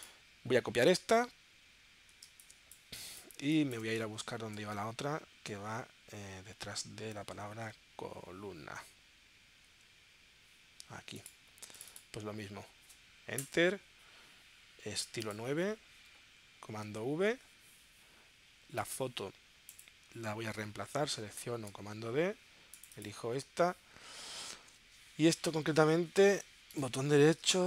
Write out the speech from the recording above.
Voy a copiar esta y me voy a ir a buscar donde iba la otra, que va detrás de la palabra columna. Aquí. Pues lo mismo. Enter, estilo 9, comando V. La foto la voy a reemplazar, selecciono comando D, elijo esta. Y esto concretamente, botón derecho,